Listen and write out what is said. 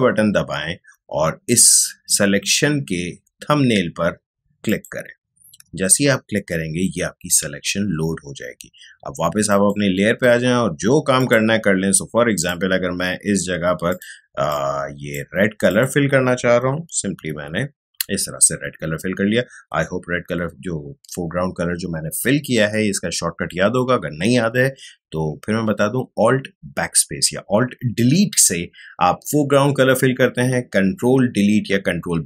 Button दबाएं और इस सिलेक्शन के थंबनेल पर क्लिक करें। जैसे ही आप क्लिक करेंगे ये आपकी सिलेक्शन लोड हो जाएगी। अब वापस आप अपने लेयर पे आ जाएं और जो काम करना है कर लें। सो फॉर एग्जांपल अगर मैं इस जगह पर ये रेड कलर फिल करना चाह रहा हूँ, सिंपली मैंने इस तरह से रेड कलर फिल कर लिया। आई होप रेड कलर जो फोरग्राउंड कलर जो मैंने फिल किया है इसका शॉर्टकट याद होगा। अगर नहीं याद है तो फिर मैं बता दूं, ऑल्ट बैकस्पेस या ऑल्ट डिलीट से आप फोरग्राउंड कलर फिल करते हैं, कंट्रोल डिलीट या कंट्रोल